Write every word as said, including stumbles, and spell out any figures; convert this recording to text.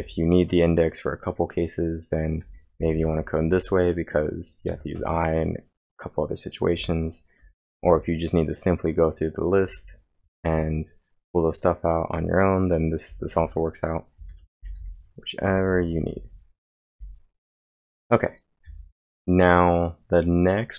If you need the index for a couple cases, then maybe you want to code this way because you have to use I in a couple other situations. Or if you just need to simply go through the list and pull the stuff out on your own, then this, this also works out. Whichever you need. Okay. Now the next